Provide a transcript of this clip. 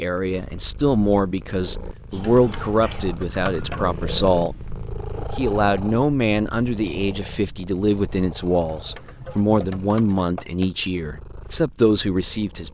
area, and still more because the world corrupted without its proper salt. He allowed no man under the age of 50 to live within its walls for more than 1 month in each year, except those who received his